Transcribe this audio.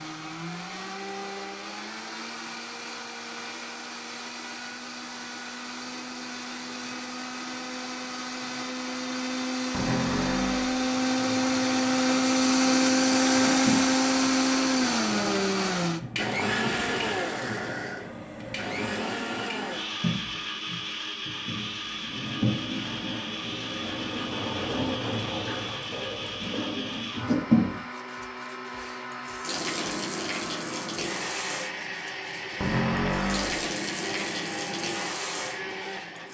(no speech)